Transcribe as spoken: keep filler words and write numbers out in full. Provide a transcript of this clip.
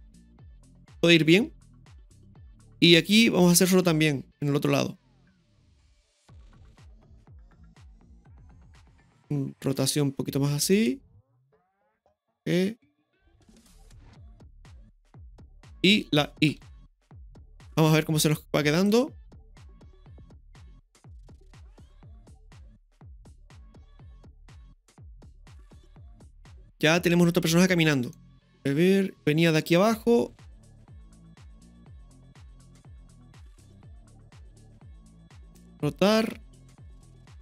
Puede ir bien. Y aquí vamos a hacerlo también en el otro lado. Rotación un poquito más así. Okay. Y la I. Vamos a ver cómo se nos va quedando. Ya tenemos nuestro personaje caminando. A ver, venía de aquí abajo. Rotar.